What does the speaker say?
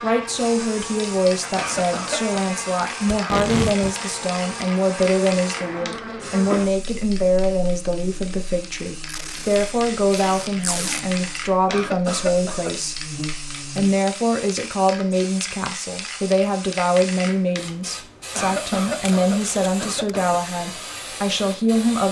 Right Soul heard he a voice that said, Sir Lancelot, more harder than is the stone, and more bitter than is the wood, and more naked and barer than is the leaf of the fig tree. Therefore go thou from hence, and withdraw thee from this holy place. And therefore is it called the Maiden's Castle, for they have devoured many maidens. Sacked him, and then he said unto Sir Galahad, I shall heal him of